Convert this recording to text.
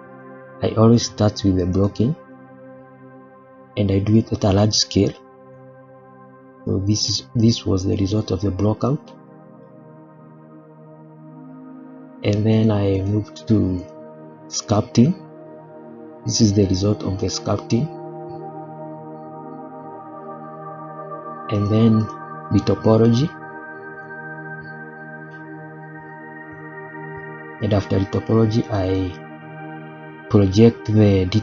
I always start with the blocking, and I do it at a large scale. So this was the result of the block out, and then I moved to sculpting. This is the result of the sculpting, and then the topology, and after the topology I project the